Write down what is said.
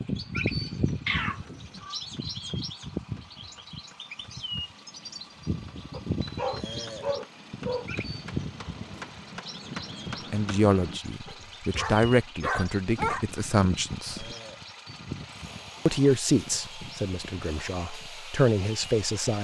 And geology, which directly contradict its assumptions. "Put here seats," said Mr. Grimshaw, turning his face aside.